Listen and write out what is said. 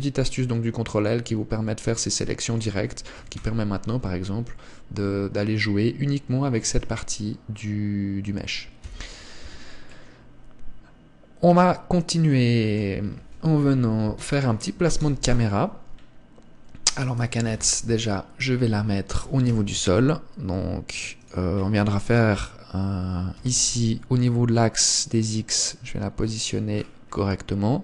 Petite astuce donc du CTRL-L qui vous permet de faire ces sélections directes, qui permet maintenant par exemple d'aller jouer uniquement avec cette partie du mesh. On va continuer en venant faire un petit placement de caméra. Alors ma canette, déjà, je vais la mettre au niveau du sol. Donc on viendra faire ici au niveau de l'axe des X, je vais la positionner correctement.